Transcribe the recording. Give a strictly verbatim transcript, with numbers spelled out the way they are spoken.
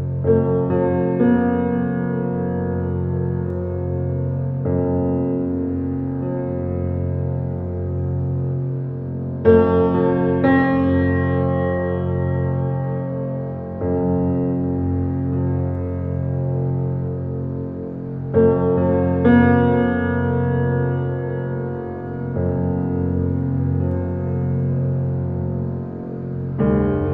(no speech)